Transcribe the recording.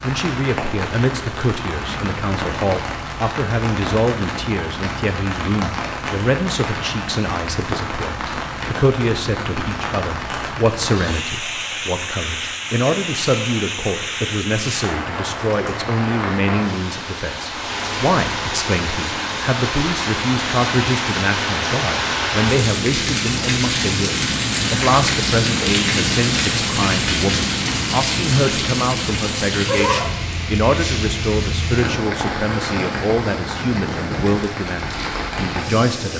When she reappeared amidst the courtiers in the council hall, after having dissolved in tears in Thierry's room, the redness of her cheeks and eyes had disappeared. The courtiers said to each other, "What serenity! What courage!" In order to subdue the court, it was necessary to destroy its only remaining means of defense. "Why," exclaimed he, "have the police refused cartridges to the National Guard, when they have wasted them on the Marseillaise? At last the present age has sent its cry to woman, asking her to come out from her segregation, in order to restore the spiritual supremacy of all that is human in the world of humanity." And he rejoiced at